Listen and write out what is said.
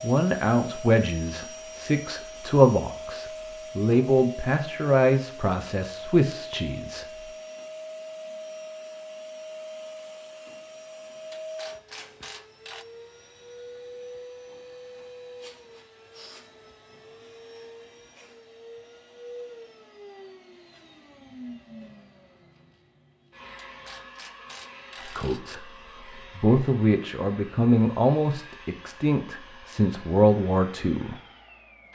1-ounce wedges fix to a box, labeled pasteurized processed Swiss cheese. Coat, both of which are becoming almost extinct since World War II.